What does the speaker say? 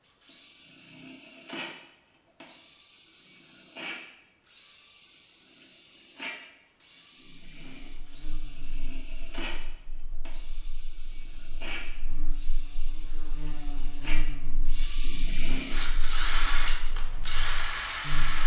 (no speech)